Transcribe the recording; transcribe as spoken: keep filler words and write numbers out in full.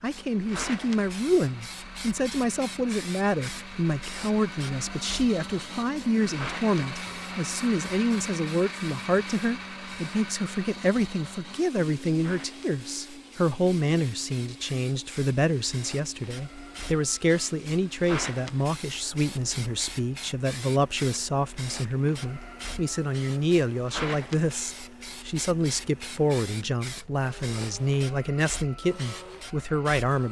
I came here seeking my ruin, and said to myself, what does it matter in my cowardliness? But she, after five years in torment, as soon as anyone says a word from the heart to her, it makes her forget everything, forgive everything in her tears. Her whole manner seemed changed for the better since yesterday. There was scarcely any trace of that mawkish sweetness in her speech, of that voluptuous softness in her movement. "We sit on your knee, Alyosha, like this." She suddenly skipped forward and jumped, laughing on his knee, like a nestling kitten, with her right arm